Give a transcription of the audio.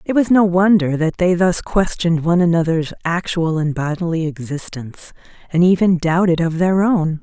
It was no wonder that they thus questioned one another's actual and bodily existence, and even doubted of their own.